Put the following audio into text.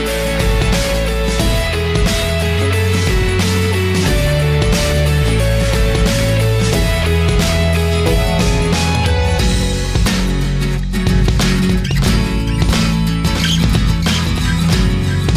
(no speech)